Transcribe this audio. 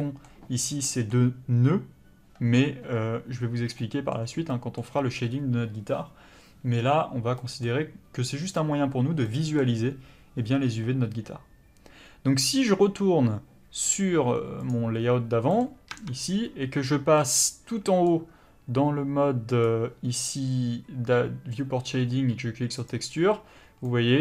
Ici, c'est 2 nœuds, mais je vais vous expliquer par la suite hein, quand on fera le shading de notre guitare. Mais là, on va considérer que c'est juste un moyen pour nous de visualiser eh bien, les UV de notre guitare. Donc si je retourne sur mon layout d'avant, ici, et que je passe tout en haut dans le mode ici Viewport Shading et que je clique sur Texture, vous voyez,